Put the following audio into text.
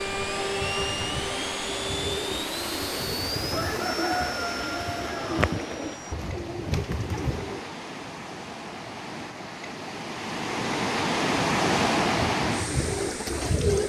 (no speech)